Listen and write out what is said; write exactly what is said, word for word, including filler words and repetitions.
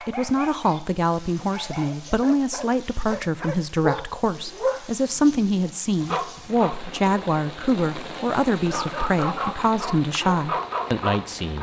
It was not a halt the galloping horse had made, but only a slight departure from his direct course, as if something he had seen wolf, jaguar, cougar, or other beast of prey had caused him to shy. Night scene.